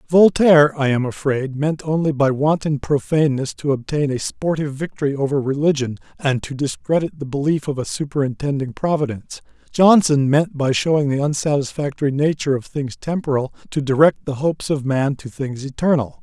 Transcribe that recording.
Voltaire, I am afraid, meant only by wanton profaneness to obtain a sportive victory over religion and to discredit the belief of a superintending providence. Johnson meant by showing the unsatisfactory nature of things temporal to direct the hopes of man to things eternal.